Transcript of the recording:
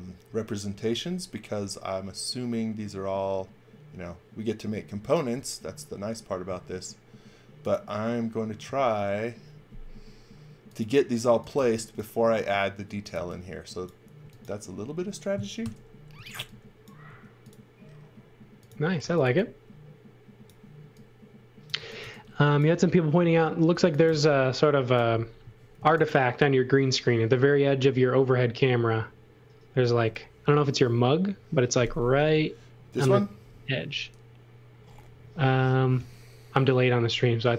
representations, because I'm assuming these are all, you know, we get to make components. That's the nice part about this. But I'm going to try to get these all placed before I add the detail in here. So that's a little bit of strategy. Nice, I like it. You had some people pointing out, it looks like there's a sort of artifact on your green screen at the very edge of your overhead camera. There's like, I don't know if it's your mug, but it's like right on the edge. I'm delayed on the stream, so